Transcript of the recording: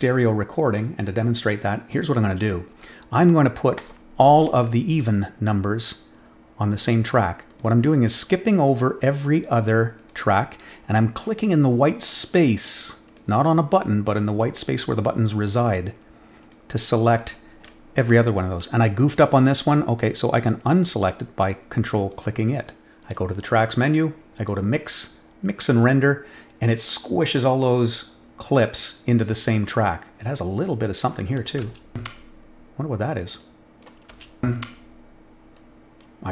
stereo recording, and to demonstrate that, here's what I'm going to do. I'm going to put all of the even numbers on the same track. What I'm doing is skipping over every other track, and I'm clicking in the white space, not on a button, but in the white space where the buttons reside, to select every other one of those. And I goofed up on this one. Okay, so I can unselect it by control-clicking it. I go to the Tracks menu, I go to Mix and Render, and it squishes all those clips into the same track. It has a little bit of something here too. I wonder what that is.